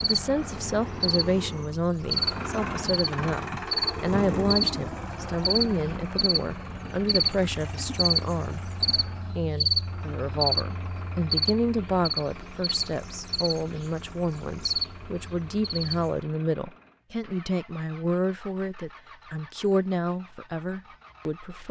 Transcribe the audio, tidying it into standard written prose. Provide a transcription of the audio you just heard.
The sense of self-preservation was on me, self-assertive enough, and I obliged him, stumbling in at the door, under the pressure of a strong arm, and a revolver, and beginning to boggle at the first steps, old and much worn ones, which were deeply hollowed in the middle. Can't you take my word for it that I'm cured now forever? Would prefer